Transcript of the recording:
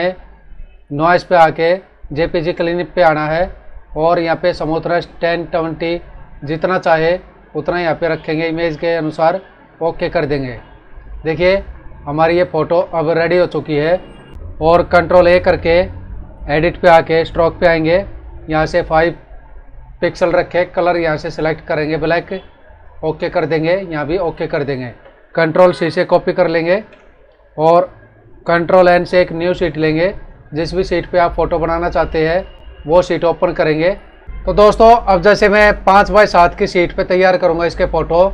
Noise पे आके JPG clinic पे आना है और यहाँ पे स्मूथनेस 10-20 जितना चाहे उतना यहाँ पे रखेंगे, इमेज के अनुसार ओके कर देंगे। देखिए हमारी ये फ़ोटो अब रेडी हो चुकी है और कंट्रोल ए करके एडिट पे आके स्ट्रोक पे आएंगे, यहाँ से 5 पिक्सल रखे, कलर यहाँ से सिलेक्ट करेंगे ब्लैक, ओके कर देंगे, यहाँ भी ओके कर देंगे। कंट्रोल सी से कॉपी कर लेंगे और कंट्रोल एन से एक न्यू शीट लेंगे, जिस भी शीट पे आप फ़ोटो बनाना चाहते हैं वो शीट ओपन करेंगे। तो दोस्तों अब जैसे मैं 5x7 की शीट पे तैयार करूँगा इसके फ़ोटो,